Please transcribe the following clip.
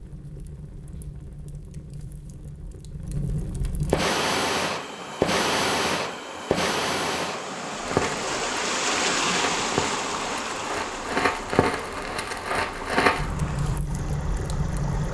(no speech)